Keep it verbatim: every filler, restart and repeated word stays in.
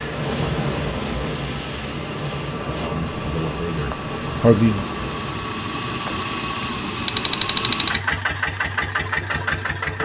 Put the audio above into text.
Hardly.